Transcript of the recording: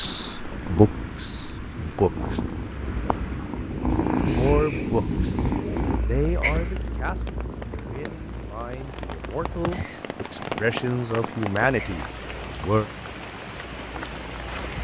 books, more books. They are the caskets wherein we find the immortal expressions of humanity. Words,